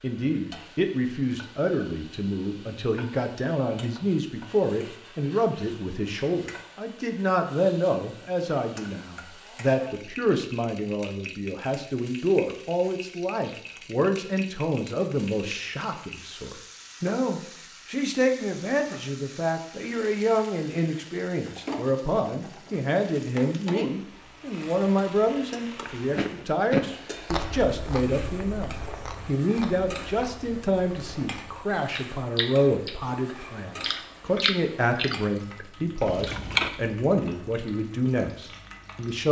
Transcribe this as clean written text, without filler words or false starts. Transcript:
Indeed, it refused utterly to move until he got down on his knees before it and rubbed it with his shoulder. I did not then know, as I do now, that the purest minded automobile has to endure all its life words and tones of the most shocking sort. No, she's taking advantage of the fact that you're young and inexperienced. Whereupon he handed me and one of my brothers, and for the extra tires, which just made up the amount. He leaned out just in time to see it crash upon a row of potted plants. Clutching it at the brink, he paused and wondered what he would do next.